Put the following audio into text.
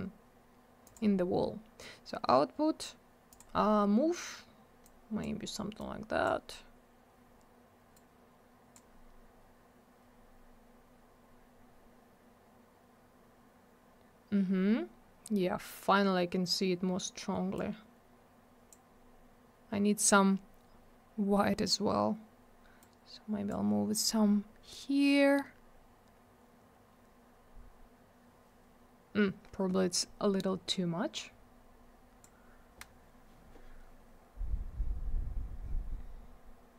in the wall. So output, move, maybe something like that. Yeah, finally I can see it more strongly. I need some white as well. So maybe I'll move it some here. Probably it's a little too much.